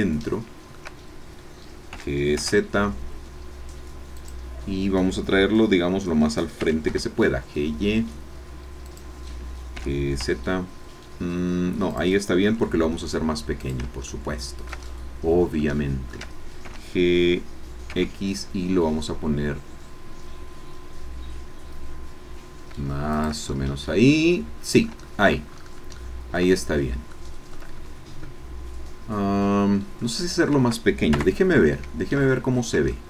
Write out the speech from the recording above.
dentro, que es Z, y vamos a traerlo, digamos, lo más al frente que se pueda, GY, Z, no, ahí está bien porque lo vamos a hacer más pequeño, por supuesto, obviamente, GX, y lo vamos a poner más o menos ahí, sí, ahí está bien. No sé si hacerlo más pequeño, déjeme ver cómo se ve.